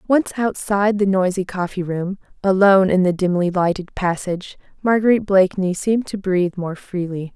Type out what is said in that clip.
Once outside the noisy coffee room, alone in the dimly lighted passage, Marguerite Blakeney seemed to breathe more freely.